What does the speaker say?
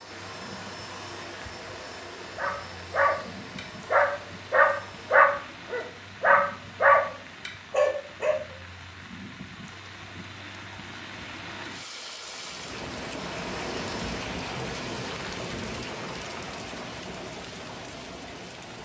(no speech)